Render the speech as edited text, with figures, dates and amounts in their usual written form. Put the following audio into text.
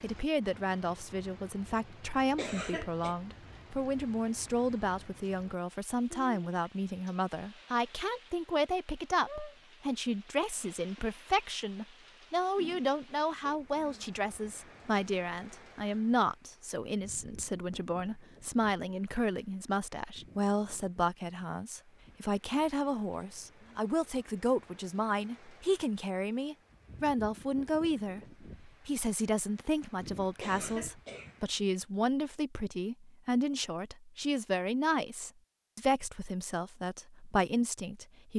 It appeared that Randolph's vigil was in fact triumphantly prolonged, for Winterbourne strolled about with the young girl for some time without meeting her mother. I can't think where they pick it up, and she dresses in perfection. No, you don't know how well she dresses. My dear aunt, I am not so innocent, said Winterbourne, smiling and curling his mustache. Well, said Blockhead Hans, if I can't have a horse, I will take the goat which is mine. He can carry me. Randolph wouldn't go either. He says he doesn't think much of old castles, but she is wonderfully pretty, and in short, she is very nice. He was vexed with himself that, by instinct, he